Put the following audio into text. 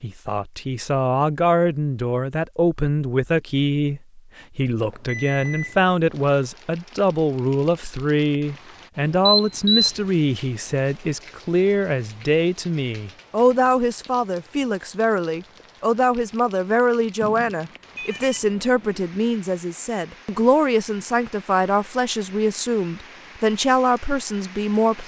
He thought he saw a garden door that opened with a key. He looked again and found it was a double rule of 3. "And all its mystery," he said, "is clear as day to me." O thou his father, Felix, verily, O thou his mother, verily, Joanna, if this interpreted means as is said, glorious and sanctified our flesh is reassumed, then shall our persons be more